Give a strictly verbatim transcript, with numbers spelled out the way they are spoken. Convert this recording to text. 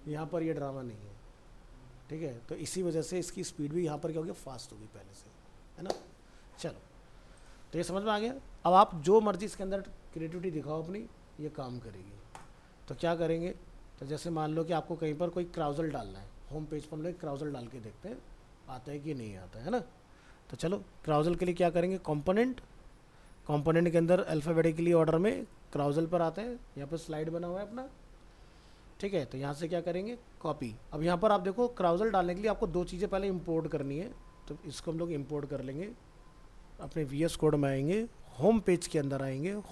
यहाँ पर ये ड्रामा नहीं है, ठीक है। तो इसी वजह से इसकी स्पीड भी यहाँ पर क्या होगी, फास्ट होगी पहले से, है ना। चलो तो ये समझ में आ गया। अब आप जो मर्जी इसके अंदर क्रिएटिविटी दिखाओ अपनी, ये काम करेगी। तो क्या करेंगे, तो जैसे मान लो कि आपको कहीं पर कोई क्राउजल डालना है, होम पेज पर हम लोग क्राउजल डाल के देखते हैं आता है कि नहीं आता है ना। तो चलो क्राउजल के लिए क्या करेंगे, कंपोनेंट, कंपोनेंट के अंदर अल्फ़ाबेटिकली ऑर्डर में क्राउजल पर आते हैं। यहाँ पर स्लाइड बना हुआ है अपना, ठीक है। तो यहाँ से क्या करेंगे, कॉपी। अब यहाँ पर आप देखो क्राउजल डालने के लिए आपको दो चीज़ें पहले इंपोर्ट करनी है, तो इसको हम लोग इंपोर्ट कर लेंगे। अपने वी एस कोड में आएंगे, होम पेज के अंदर आएंगे,